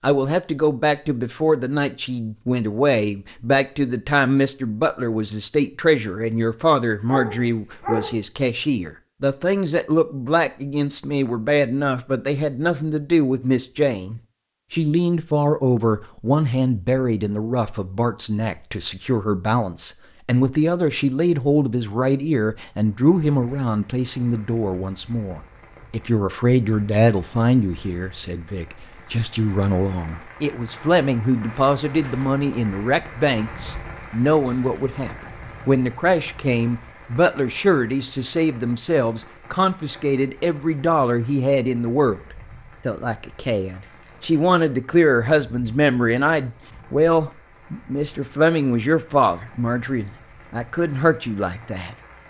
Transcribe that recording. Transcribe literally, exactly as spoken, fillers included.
I will have to go back to before the night she went away, back to the time Mister Butler was the state treasurer and your father, Marjorie, was his cashier. The things that looked black against me were bad enough, but they had nothing to do with Miss Jane." She leaned far over, one hand buried in the ruff of Bart's neck to secure her balance, and with the other she laid hold of his right ear and drew him around, facing the door once more. "If you're afraid your dad'll find you here," said Vic, "just you run along." It was Fleming who deposited the money in the wrecked banks, knowing what would happen. When the crash came, Butler's sureties, to save themselves, confiscated every dollar he had in the world. Felt like a cad. She wanted to clear her husband's memory, and I'd... Well, Mister Fleming was your father, Marjorie, and I couldn't hurt you like that.